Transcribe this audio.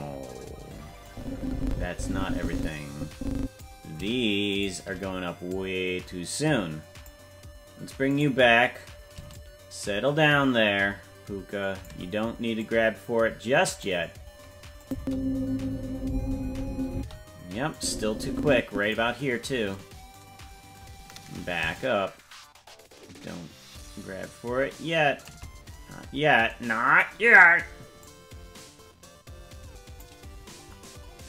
That's not everything. These are going up way too soon. Let's bring you back. Settle down there, Puka. You don't need to grab for it just yet. Yep, still too quick. Right about here, too. Back up. Don't grab for it yet. Not yet. Not yet!